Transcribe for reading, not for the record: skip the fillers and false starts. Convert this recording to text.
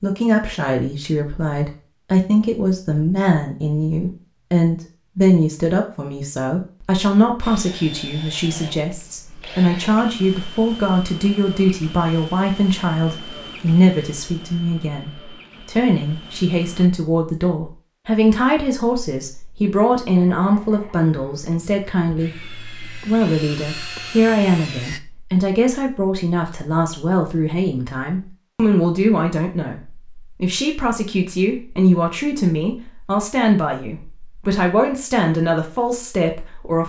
Looking up shyly, she replied, "I think it was the man in you, and then you stood up for me, so I shall not prosecute you, as she suggests, and I charge you before God to do your duty by your wife and child, and never to speak to me again." Turning, she hastened toward the door. Having tied his horses, he brought in an armful of bundles and said kindly, "Well, Levita, here I am again, and I guess I've brought enough to last well through haying time. What woman will do, I don't know. If she prosecutes you, and you are true to me, I'll stand by you. But I won't stand another false step or a